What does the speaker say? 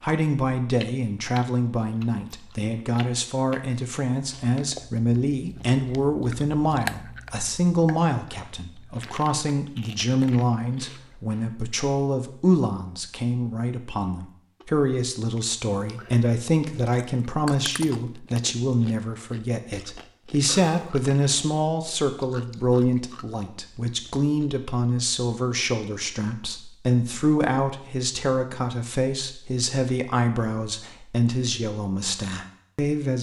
Hiding by day and traveling by night, they had got as far into France as Remilly and were within a single mile, Captain, of crossing the German lines when a patrol of Uhlans came right upon them. Curious little story, and I think that I can promise you that you will never forget it. He sat within a small circle of brilliant light which gleamed upon his silver shoulder straps, and threw out his terracotta face, his heavy eyebrows, and his yellow moustache.